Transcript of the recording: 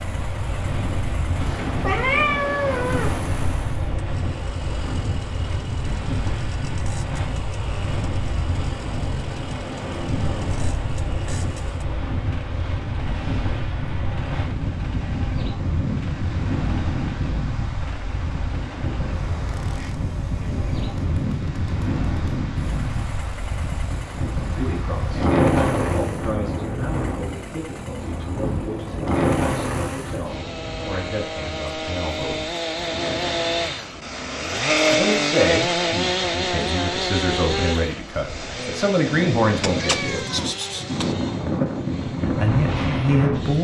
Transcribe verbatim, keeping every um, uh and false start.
Some of the greenhorns won't get you. And yet he had born